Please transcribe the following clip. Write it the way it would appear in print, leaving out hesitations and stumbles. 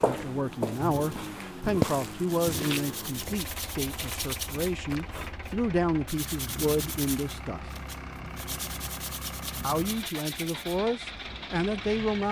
after working an hour, Pencroft, who was in a complete state of perspiration, threw down the pieces of wood in disgust. How you to enter the forest, and that they will not